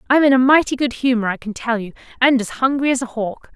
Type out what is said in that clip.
I'm in a mighty good humour, I can tell you, and as hungry as a hawk.